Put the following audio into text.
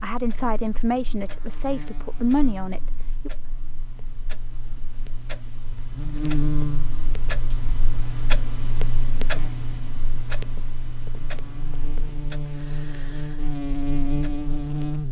I had inside information that it was safe to put the money on it.